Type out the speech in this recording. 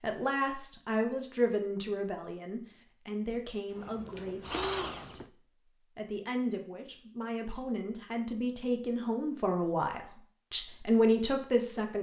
At last I was driven to rebellion, and there came a great fight, at the end of which my opponent had to be taken home for a while. And when he took this second